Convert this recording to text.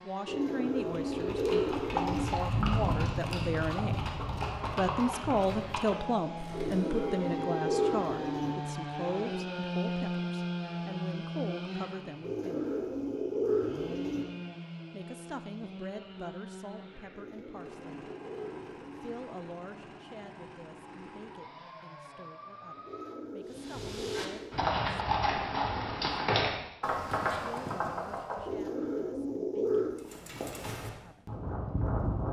Wash and drain the oysters in salt and water that will bear an egg. Let them scald till plump and put them in a glass jar with some cloves and whole peppers, and when cold, cover them with vinegar. Make a stuffing of bread, butter, salt, pepper, and parsley. Fill a large shad with this and bake it in a stove or oven. Make a stuffing of bread, butter, salt, pepper, and parsley.